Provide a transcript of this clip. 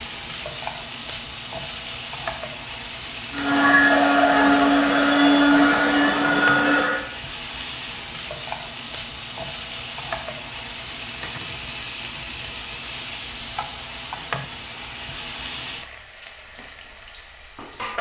(no speech)